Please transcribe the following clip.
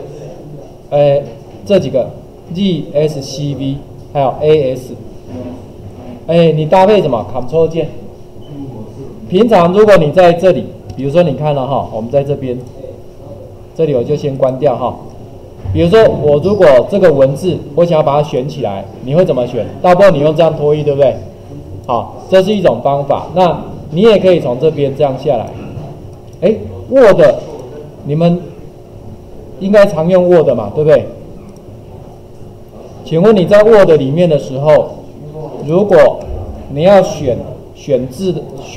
这几个 ZSCV 还有 AS， 你搭配什么 Ctrl 键？平常如果你在这里，比如说你看了哈，我们在这边，这里我就先关掉哈。比如说我如果这个文字我想要把它选起来，你会怎么选？大部分你用这样拖曳，对不对？好，这是一种方法。那你也可以从这边这样下来。Word 你们应该常用 Word 嘛，对不对？请问你在 Word 里面的时候，如果你要选字的